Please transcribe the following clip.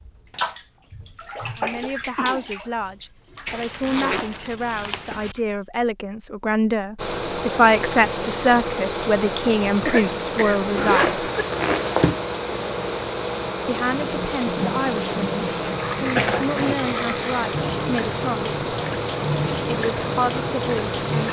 Many of the houses large, but I saw nothing to arouse the idea of elegance or grandeur, if I except the circus where the king and prince royal reside. He handed the pen to the Irishwoman, who, not knowing how to write, made a cross. It was hardest of all to read